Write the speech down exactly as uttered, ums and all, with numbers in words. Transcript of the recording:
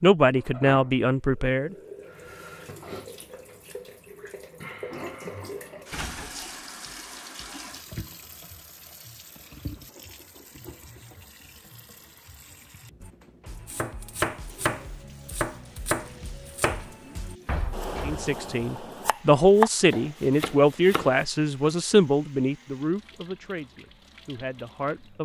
Nobody could now be unprepared. nineteen sixteen. The whole city, in its wealthier classes, was assembled beneath the roof of a tradesman who had the heart of